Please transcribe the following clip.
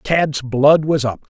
Cad's blood was up.